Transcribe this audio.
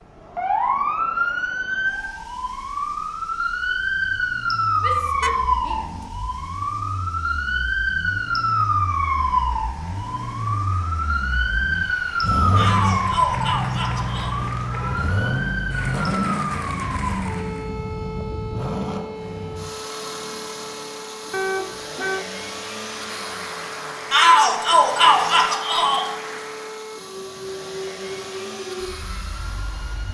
(no speech)